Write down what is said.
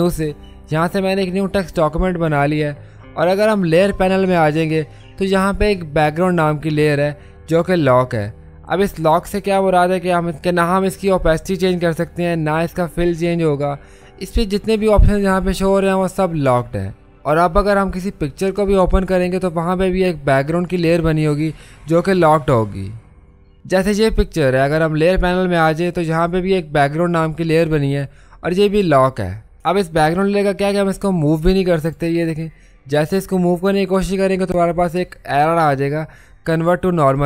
से यहाँ से मैंने एक न्यू टेक्स्ट डॉक्यूमेंट बना लिया है। और अगर हम लेयर पैनल में आ जाएंगे तो यहाँ पे एक बैकग्राउंड नाम की लेयर है जो कि लॉक है। अब इस लॉक से क्या मुराद है कि ना हम इसकी ओपेसिटी चेंज कर सकते हैं, ना इसका फिल चेंज होगा। इस पर जितने भी ऑप्शन यहाँ पे शो हो रहे हैं वो सब लॉक्ड हैं। और अब अगर हम किसी पिक्चर को भी ओपन करेंगे तो वहाँ पे भी एक बैकग्राउंड की लेयर बनी होगी जो कि लॉक्ड होगी। जैसे ये पिक्चर है, अगर हम लेयर पैनल में आ जाए तो यहाँ पे भी एक बैकग्राउंड नाम की लेयर बनी है और ये भी लॉक है। अब इस बैकग्राउंड लेयर का क्या है कि हम इसको मूव भी नहीं कर सकते। ये देखें, जैसे इसको मूव करने की कोशिश करेंगे तो हमारे पास एक एरर आ जाएगा, कन्वर्ट टू नॉर्मल।